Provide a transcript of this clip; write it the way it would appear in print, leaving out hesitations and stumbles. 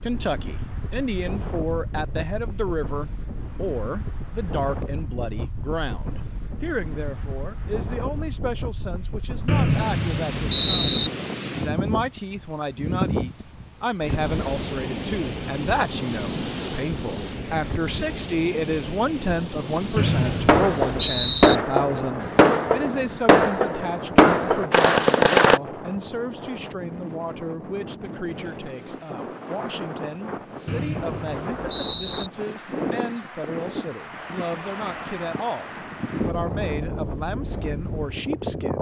Kentucky, Indian for at the head of the river or the dark and bloody ground. Hearing, therefore, is the only special sense which is not active at this time. Examine my teeth when I do not eat. I may have an ulcerated tooth, and that, you know, is painful. After 60, it is 1/10 of 1% or 1 chance in 1,000. It is a substance attached to the projectile and serves to strain the water which the creature takes up. Washington, city of magnificent distances and federal city. Gloves are not kid at all, but are made of lambskin or sheepskin.